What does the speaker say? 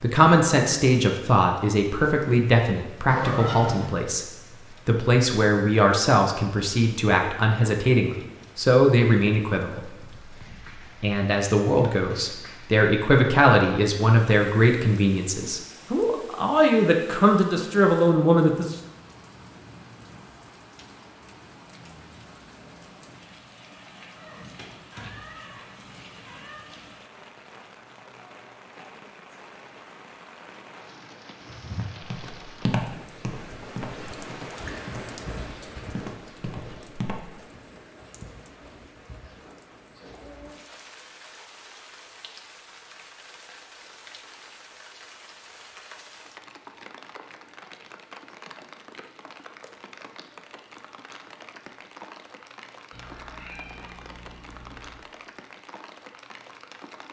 The common sense stage of thought is a perfectly definite, practical halting place, the place where we ourselves can proceed to act unhesitatingly, so they remain equivocal. And as the world goes, their equivocality is one of their great conveniences. Who are you that come to disturb a lone woman at this...